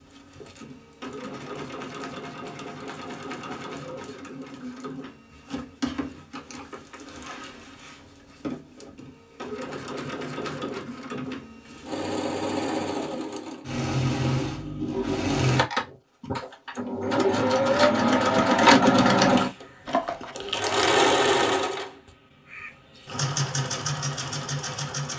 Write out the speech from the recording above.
(no speech)